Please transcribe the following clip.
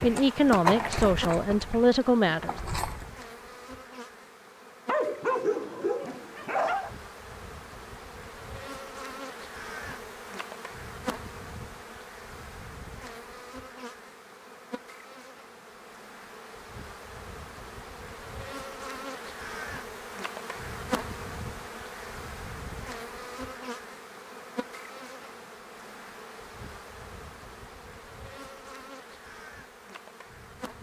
in economic, social, and political matters.